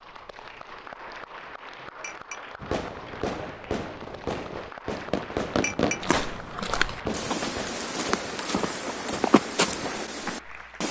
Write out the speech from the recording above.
(no speech)